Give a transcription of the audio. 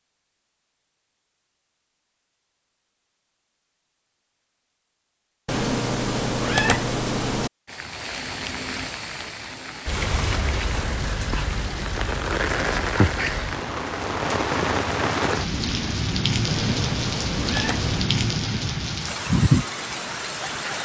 (no speech)